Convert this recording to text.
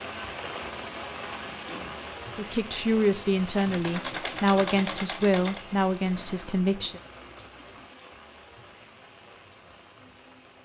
He kicked furiously internally, now against his will, now against his conviction.